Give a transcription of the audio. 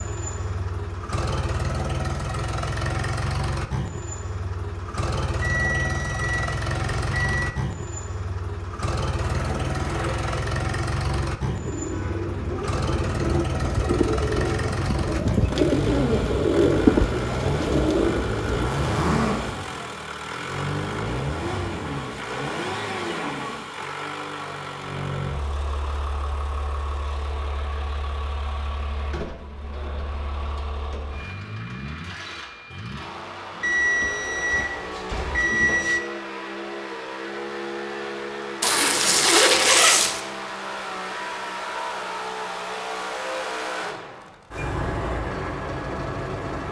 (no speech)